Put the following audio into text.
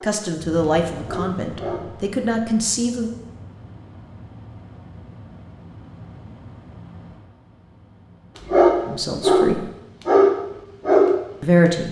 Accustomed to the life of a convent, they could not conceive of themselves free. Verity.